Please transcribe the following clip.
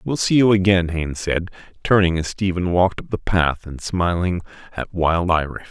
"We'll see you again," Haines said, turning as Stephen walked up the path and smiling at Wild Irish.